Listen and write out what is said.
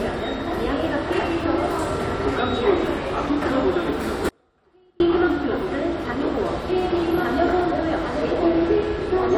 (no speech)